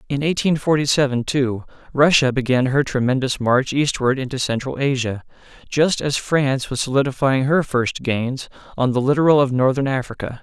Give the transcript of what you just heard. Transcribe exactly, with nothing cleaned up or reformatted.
In eighteen forty-seven, too, Russia began her tremendous march eastward into Central Asia, just as France was solidifying her first gains on the littoral of northern Africa.